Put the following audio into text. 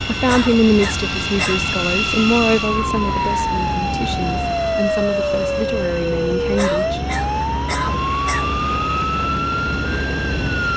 I found him in the midst of his Hebrew scholars, and moreover with some of the best mathematicians and some of the first literary men in Cambridge.